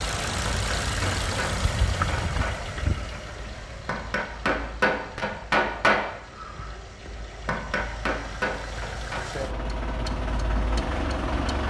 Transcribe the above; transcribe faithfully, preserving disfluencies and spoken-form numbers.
(no speech)